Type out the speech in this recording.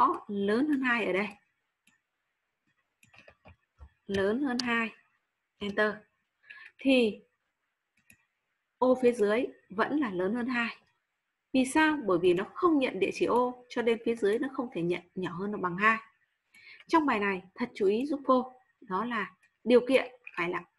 lớn hơn 2 ở đây. Lớn hơn 2. Enter. Thì ô phía dưới vẫn là lớn hơn 2. Vì sao? Bởi vì nó không nhận địa chỉ ô, cho nên phía dưới nó không thể nhận nhỏ hơn hoặc bằng 2. Trong bài này thật chú ý giúp cô, đó là điều kiện phải là